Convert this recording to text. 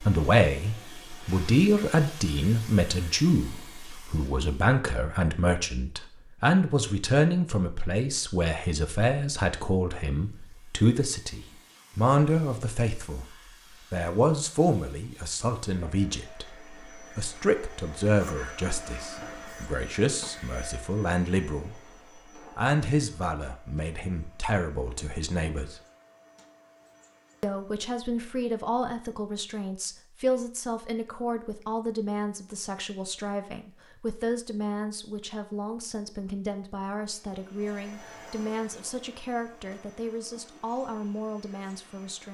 On the way, Budīr ad-Dīn met a Jew who was a banker and merchant, and was returning from a place where his affairs had called him to the city. Commander of the Faithful, there was formerly a Sultan of Egypt, a strict observer of justice, gracious, merciful, and liberal, and his valor made him terrible to his neighbors. Which has been freed of all ethical restraints, feels itself in accord with all the demands of the sexual striving, with those demands which have long since been condemned by our aesthetic rearing, demands of such a character that they resist all our moral demands for restraint.